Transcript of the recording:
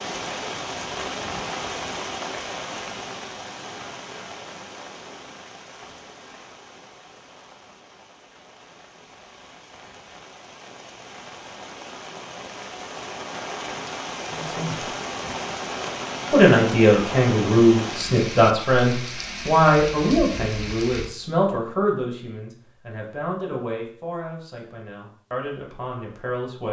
What an ideal kangaroo, sniffed Dot's friend. Why, a real kangaroo would have smelt or heard those humans, and have bounded away far out of sight by now, started upon their perilous way.